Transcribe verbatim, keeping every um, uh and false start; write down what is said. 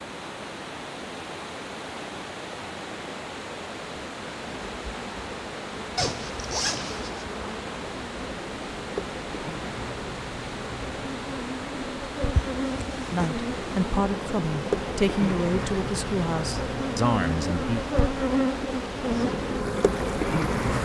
Night and parted from him, taking the road toward the schoolhouse. His arms and feet.